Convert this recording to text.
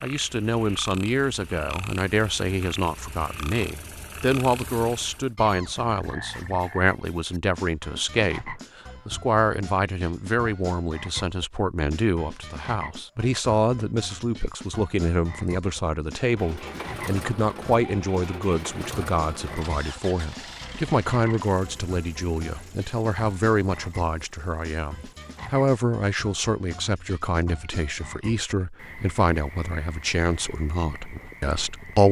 I used to know him some years ago, and I dare say he has not forgotten me." Then, while the girls stood by in silence, and while Grantley was endeavoring to escape, the squire invited him very warmly to send his portmanteau up to the house. But he saw that Mrs. Lupex was looking at him from the other side of the table, and he could not quite enjoy the goods which the gods had provided for him. "Give my kind regards to Lady Julia, and tell her how very much obliged to her I am. However, I shall certainly accept your kind invitation for Easter, and find out whether I have a chance or not." Yes,